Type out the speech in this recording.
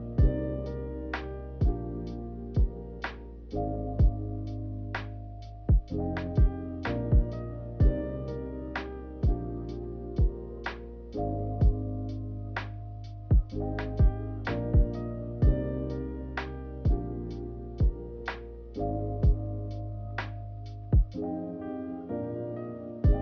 (no speech)